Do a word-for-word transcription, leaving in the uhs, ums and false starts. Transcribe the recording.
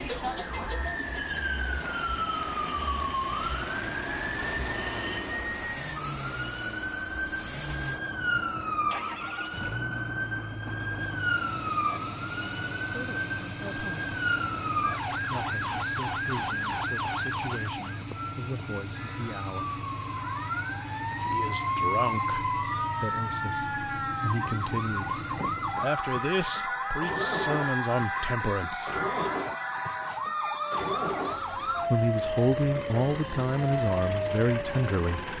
Nothing is so pleasing in such a situation as the voice of the owl. He is drunk, said Ursus, and he continued, after this, preach sermons on temperance. When he was holding all the time in his arms very tenderly,